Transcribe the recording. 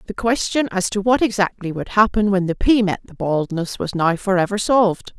The question as to what exactly would happen when the pea met the baldness was now forever solved.